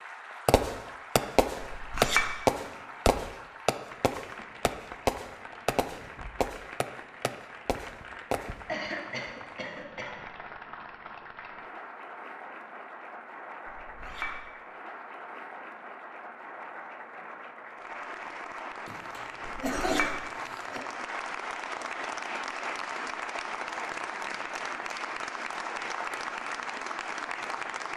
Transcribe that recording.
(no speech)